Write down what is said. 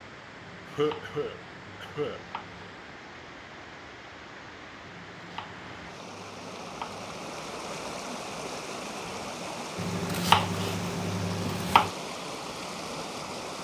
(no speech)